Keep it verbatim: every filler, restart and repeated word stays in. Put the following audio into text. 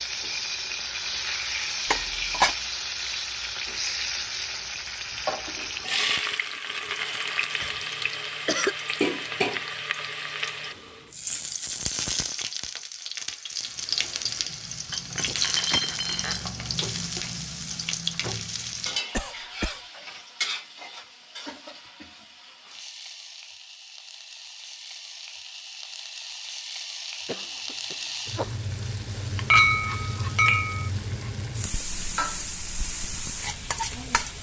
(no speech)